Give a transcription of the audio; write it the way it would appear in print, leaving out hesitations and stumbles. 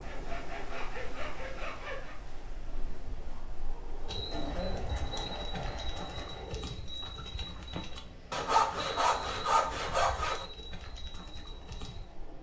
(no speech)